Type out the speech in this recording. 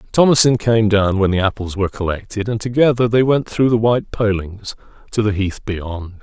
Thomasin came down when the apples were collected, and together they went through the white palings to the heath beyond.